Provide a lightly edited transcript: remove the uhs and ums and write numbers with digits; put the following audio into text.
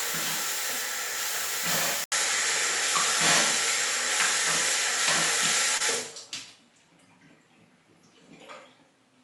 (no speech)